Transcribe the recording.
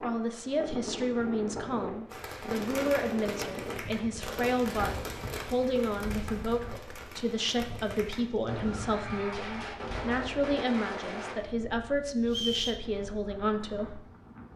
While the sea of history remains calm, the ruler admits it in his frail bark, holding on with a boat hook to the ship of the people and himself moving, naturally imagines that his efforts move the ship he is holding on to.